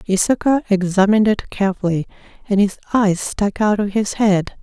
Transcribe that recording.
Issachar examined it carefully, and his eyes stuck out of his head.